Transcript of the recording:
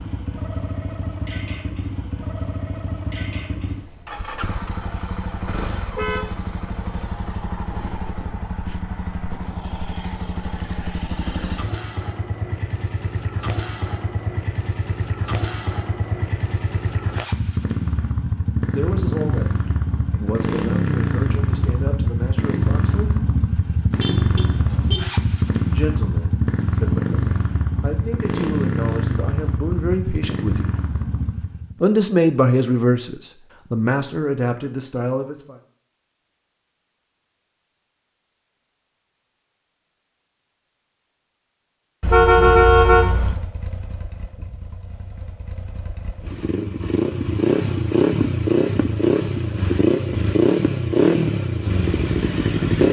There was his old man. Was it enough to encourage him to stand up to the master of Foxley? Gentlemen, said MacCullum, I think that you will acknowledge that I have grown very patient with you. Undismayed by his reverses, the master adapted the style of his fight.